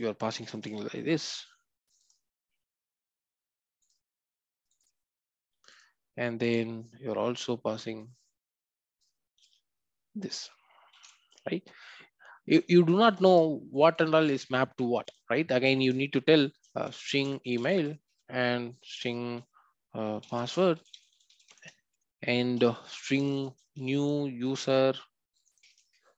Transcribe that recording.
you are passing something like this. And then you're also passing this, right? You do not know what and all is mapped to what, right? Again, you need to tell string email and string password and string new user